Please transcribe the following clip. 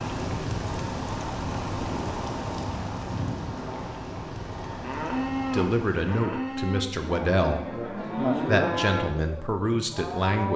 Delivered a note to Mr. Waddell. That gentleman perused it languidly.